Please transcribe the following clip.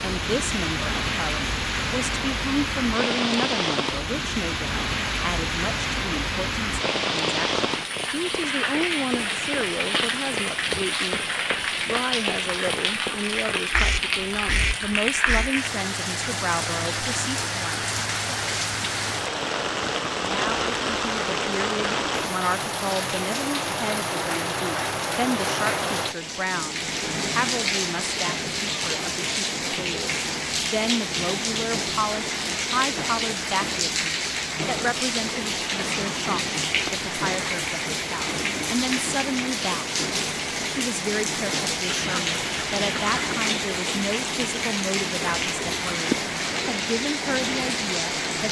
and this member of Parliament was to be hanged for murdering another member, which, no doubt, added much to the importance of the transaction. Beef is the only one of the cereals that has much gluten. Rye has a little, and the others practically none. The most loving friends of Mr. Browborough proceeded to write. Now we come to the bearded, monarchical, benevolent head of the Grand Duke, then the sharp-featured, brown, cavalry-mustached keeper of the Chief of States, then the globular, polished, high-collared backwoodsman that represented Mr. Chauncey, the proprietor of the hotel, and then suddenly that. He was very careful to assure me that at that time there was no physical motive about his declaration, had given her the idea that